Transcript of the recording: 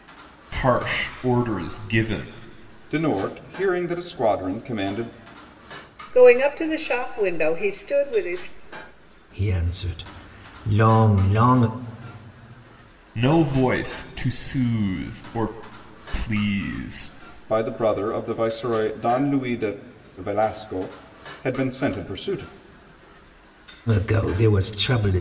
Harsh orders given. Denort, hearing that a squadron, commanded. Going up to the shop window, he stood with his... He answered, long... No voice to soothe or please. By the brother of the Viceroy, Don Luis de Velasco, had been sent in pursuit. Ago there was trouble